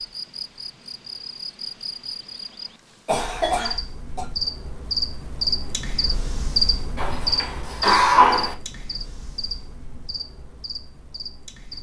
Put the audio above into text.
(no speech)